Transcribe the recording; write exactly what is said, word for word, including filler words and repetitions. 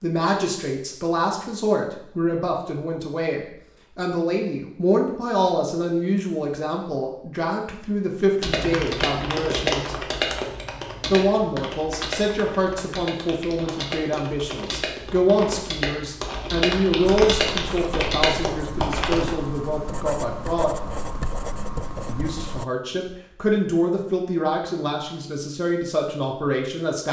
The magistrates, the last resort, were rebuffed and went away, and the lady, warned by all as an unusual example, dragged through the fiftieth day without nourishment. Go on, mortals, set your hearts upon the fulfillment of great ambitions. Go on, schemers, and in your wills control for a thousand years the disposal of the wealth you got by fraud. Used to hardship, could endure the filthy rags and lashings necessary to such an operation as